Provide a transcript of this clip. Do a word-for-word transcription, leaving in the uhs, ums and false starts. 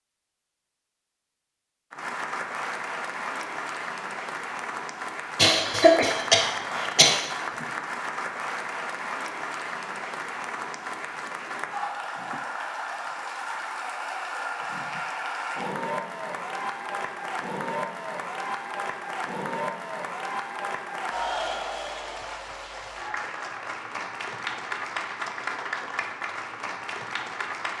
(no speech)